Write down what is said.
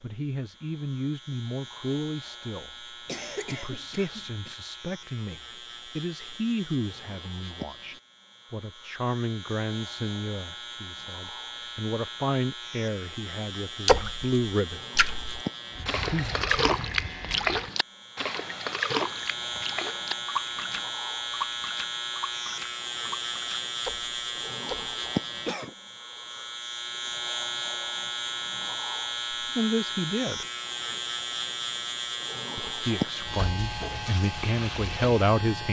but he has even used me more cruelly still. He persists in suspecting me. It is he who is having me watched." "What a charming Grand Seigneur," he said, "and what a fine air he had with his blue ribbon." And this he did, he exclaimed, and mechanically held out his hand.